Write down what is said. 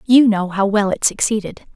You know how well it succeeded.